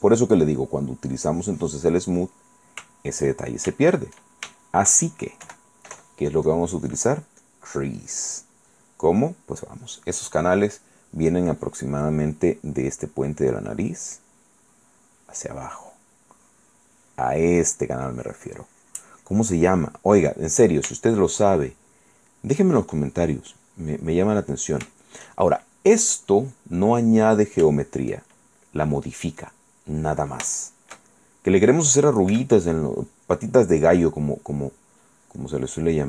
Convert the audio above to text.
Por eso que le digo, cuando utilizamos entonces el smooth, ese detalle se pierde. Así que, ¿qué es lo que vamos a utilizar? Trees. ¿Cómo? Pues vamos, esos canales vienen aproximadamente de este puente de la nariz hacia abajo. A este canal me refiero. ¿Cómo se llama? Oiga, en serio, si usted lo sabe, déjenme en los comentarios. Me llama la atención. Ahora, esto no añade geometría, la modifica, nada más. Que le queremos hacer arruguitas en patitas de gallo, como se le suele llamar.